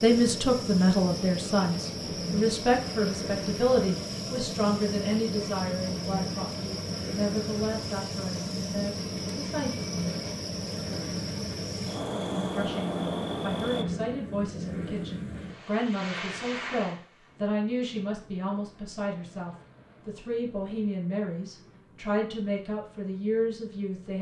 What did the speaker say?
They mistook the mettle of their sons. The respect for respectability was stronger than any desire in blood property. Nevertheless, after I said, "Thank you," I heard excited voices in the kitchen. Grandmother was so thrilled that I knew she must be almost beside herself. The three Bohemian Marys tried to make up for the years of youth they